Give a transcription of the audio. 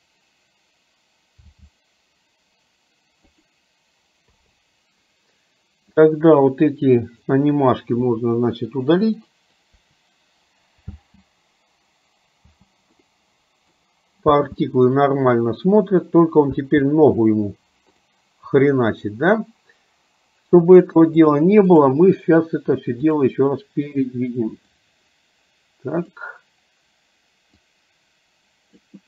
Тогда вот эти анимашки можно, значит, удалить. По артиклу нормально смотрят, только он теперь ногу ему хреначит, да? Чтобы этого дела не было, мы сейчас это все дело еще раз передвинем. Так.